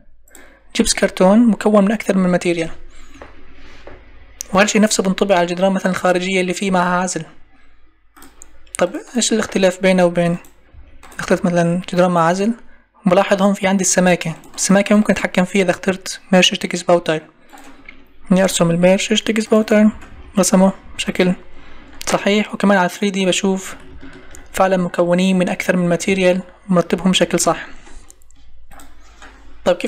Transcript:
جبس كرتون مكون من أكثر من ماتيريال، وهالشي نفسه بنطبع على الجدران مثلا الخارجية اللي فيه معها عزل. طب ايش الاختلاف بينه وبين اخترت مثلا جدران مع عزل؟ بلاحظ هون في عندي السماكة ممكن اتحكم فيها اذا اخترت ميرش تكس باوتايل، اني ارسم الميرش تكس باوتايل رسمه بشكل صحيح، وكمان على 3D بشوف فعلا مكونين من اكثر من ماتيريال ومرتبهم بشكل صح. طيب كيف